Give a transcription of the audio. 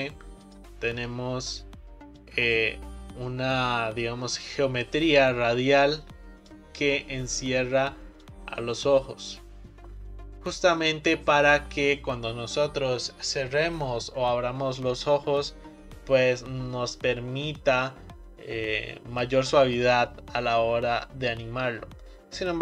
tenemos una, digamos, geometría radial que encierra a los ojos, justamente para que cuando nosotros cerremos o abramos los ojos, pues nos permita mayor suavidad a la hora de animarlo. Sin embargo,